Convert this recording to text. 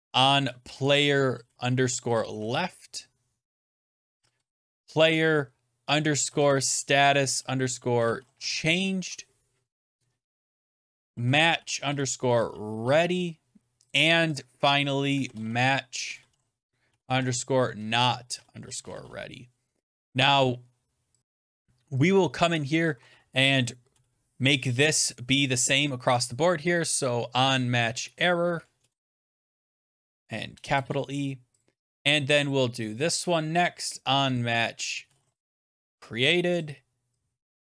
on player_left, player_status_changed, match_ready, and finally match_not_ready. Now we will come in here and make this be the same across the board here. So on match error and capital E, and then we'll do this one next, on match created